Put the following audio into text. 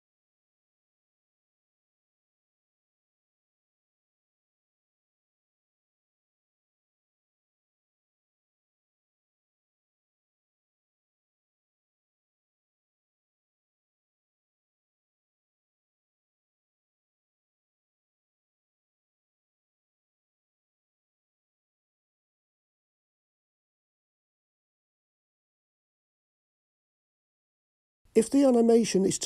If the animation is